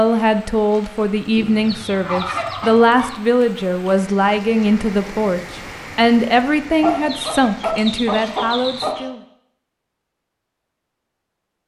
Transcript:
had tolled for the evening service. The last villager was lagging into the porch, and everything had sunk into that hallowed stillness.